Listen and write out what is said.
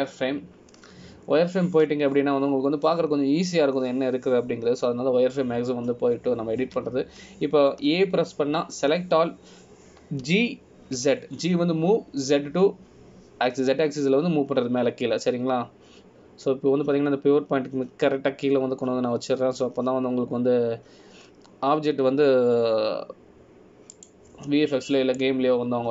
ஒயர்ஃப்ரேம் போயிட்டிங்க அப்படின்னா வந்து உங்களுக்கு வந்து பார்க்குற கொஞ்சம் ஈஸியாக இருக்கும் என்ன இருக்குது அப்படிங்கிறது. ஸோ அதனால் ஒயர்ஃப்ரேம் மேக்ஸிமம் வந்து போயிட்டு நம்ம எடிட் பண்ணுறது. இப்போ ஏ ப்ரெஸ் பண்ணால் செலக்ட் ஆல் ஜி வந்து move Z to axis, Z ஆக்சிஸில் வந்து மூவ் பண்ணுறது மேலே கீழே, சரிங்களா? ஸோ இப்போ வந்து பார்த்திங்கன்னா இந்த பிவோட் பாயிண்ட்டுக்கு கரெக்டாக கீழே வந்து கொண்டு வந்து நான் வச்சிடுறேன். ஸோ அப்போ தான் வந்து உங்களுக்கு வந்து ஆப்ஜெக்ட் வந்து VFXல இல்லை கேம்லேயோ வந்து அவங்க